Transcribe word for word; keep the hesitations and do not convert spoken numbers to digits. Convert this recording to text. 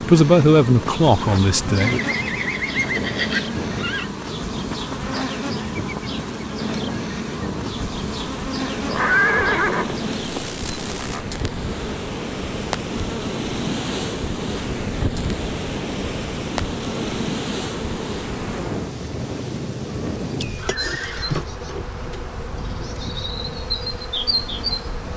It was about eleven o'clock on this day.